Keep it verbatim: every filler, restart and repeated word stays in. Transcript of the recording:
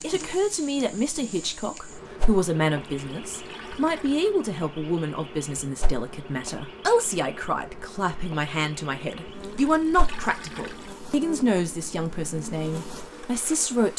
It occurred to me that Mister Hitchcock, who was a man of business, might be able to help a woman of business in this delicate matter. "Elsie," I cried, clapping my hand to my head, "you are not practical." Higgins knows this young person's name. My sister wrote